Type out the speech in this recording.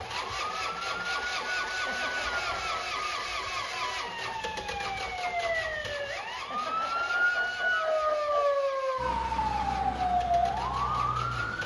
(no speech)